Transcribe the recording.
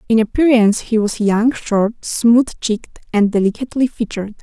In appearance, he was young, short, smooth-cheeked, and delicately featured.